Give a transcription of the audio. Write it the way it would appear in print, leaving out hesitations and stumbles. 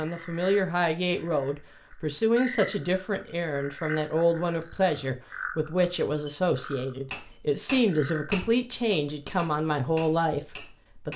on the familiar Highgate road, pursuing such a different errand from that old one of pleasure with which it was associated. It seemed as if a complete change had come on my whole life. But